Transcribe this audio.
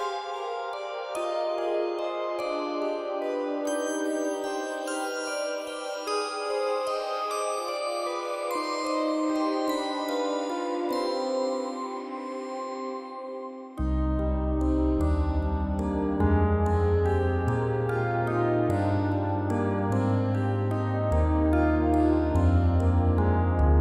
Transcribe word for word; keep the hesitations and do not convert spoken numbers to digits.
(no speech)